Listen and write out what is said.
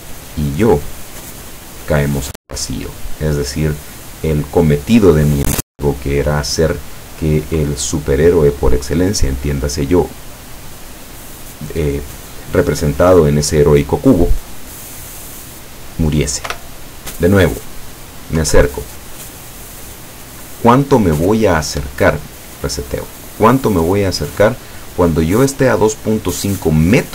y yo caemos al vacío. Es decir, el cometido de mi enemigo, que era hacer que el superhéroe por excelencia, entiéndase yo, representado en ese heroico cubo, muriese. De nuevo, me acerco. ¿Cuánto me voy a acercar? Reseteo. ¿Cuánto me voy a acercar cuando yo esté a 2.5 metros